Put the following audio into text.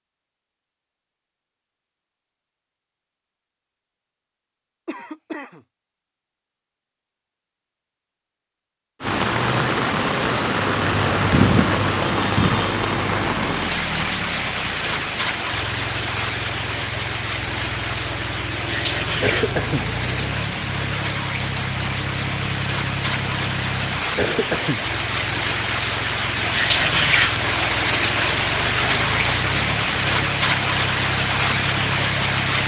(no speech)